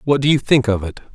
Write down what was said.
What do you think of it?